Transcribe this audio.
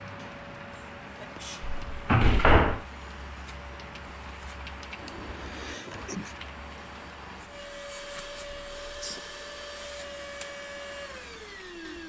(no speech)